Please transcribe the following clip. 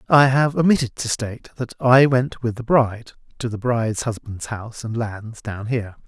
I have omitted to state that I went with the bride to the bride's husband's house and lands down here.